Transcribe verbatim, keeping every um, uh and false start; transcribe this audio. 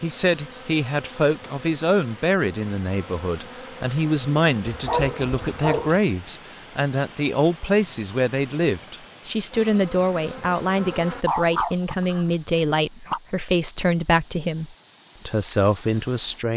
He said he had folk of his own buried in the neighbourhood, and he was minded to take a look at their graves and at the old places where they'd lived. She stood in the doorway, outlined against the bright incoming midday light, her face turned back to him. Herself into a strange